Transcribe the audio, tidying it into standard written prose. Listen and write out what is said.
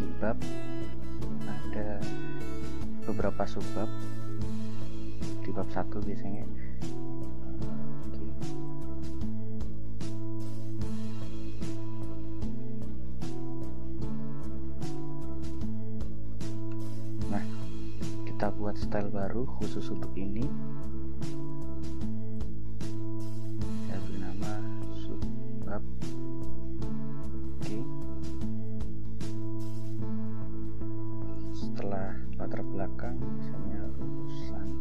subbab, ada beberapa subbab di bab 1 biasanya. Nah, kita buat style baru khusus untuk ini. Saya beri nama subbab. Setelah latar belakang misalnya rumusan,